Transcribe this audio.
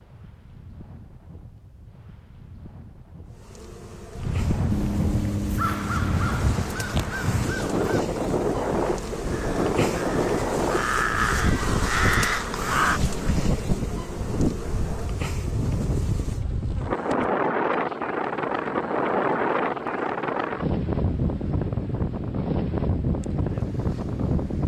(no speech)